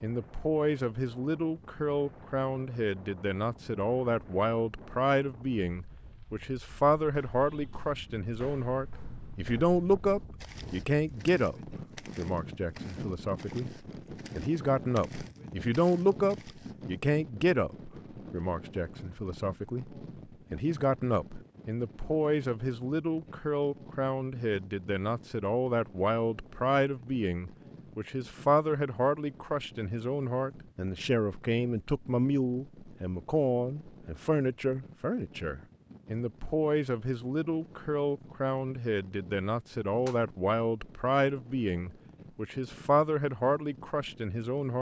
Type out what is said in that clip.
In the poise of his little curl–crowned head did there not sit all that wild pride of being which his father had hardly crushed in his own heart? "If you don't look up, you can't get up," remarks Jackson philosophically. And he's gotten up. "If you don't look up, you can't get up," remarks Jackson philosophically. And he's gotten up. In the poise of his little curl–crowned head did there not sit all that wild pride of being which his father had hardly crushed in his own heart? And the sheriff came and took my mule and my corn and furniture. In the poise of his little curl–crowned head did there not sit all that wild pride of being which his father had hardly crushed in his own heart?